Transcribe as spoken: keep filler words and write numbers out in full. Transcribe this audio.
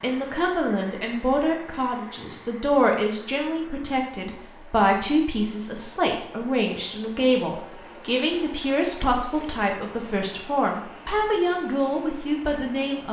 In the Cumberland and border cottages, the door is generally protected by two pieces of slate arranged in a gable, giving the purest possible type of the first form. I have a young girl with you by the name of